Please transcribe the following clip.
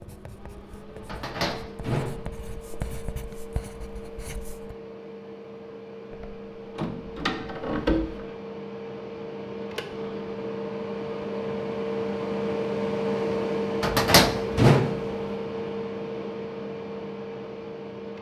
(no speech)